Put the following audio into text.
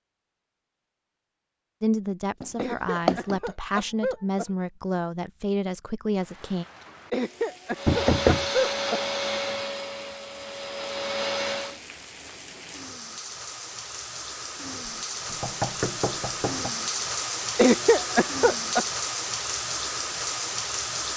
Into the depths of her eyes leapt a passionate, mesmeric glow that faded as quickly as it came.